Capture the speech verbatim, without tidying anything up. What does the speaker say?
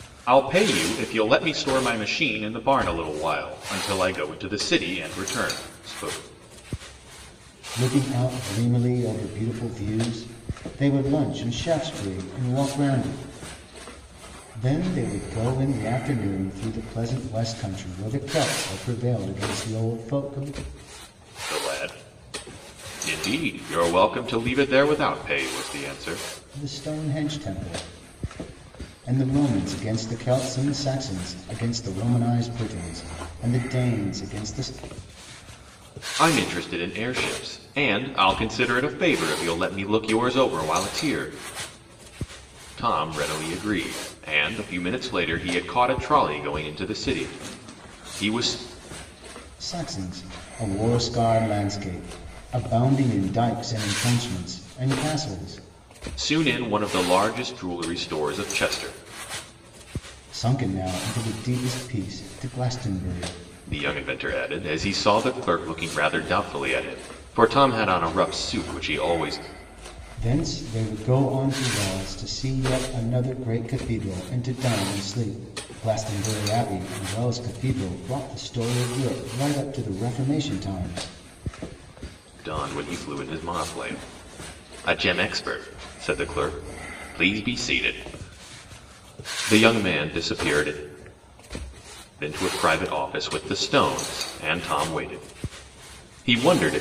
I'll pay you if you'll let me store my machine in the barn a little while, until I go into the city and return, spoke. Looking out dreamily over beautiful views, they would lunch in Shaft Street and walk round it. Then they would go in the afternoon through the pleasant West Country where the Celts had prevailed against the old folk of the... The lad. Indeed, you're welcome to leave it there without pay, was the answer. The Stonehenge Temple. And the Romans against the Celts and the Saxons against the Romanized Britons, and the Danes against the... I'm interested in airships, and I'll consider it a favor if you'll let me look yours over while it's here. Tom readily agreed, and a few minutes later he had caught a trolley going into the city. He was... Saxons, a war-scarred landscape, abounding in dikes and entrenchments and castles. Soon in one of the largest jewelry stores of Chester. Sunken now into the deepest peace to Glastonbury, the young inventor added, as he saw the clerk looking rather doubtfully at him, for Tom had on a rough suit which he always... Thence they would go on to Wales to see yet another great cathedral and to dine and sleep. Glastonbury Abbey and Wells Cathedral brought the story of Europe right up to the Reformation times. Dawned when he flew in his monoplane. A gem expert, said the clerk. Please be seated. The young man disappeared into a private office with the stones, and Tom waited. He wondered if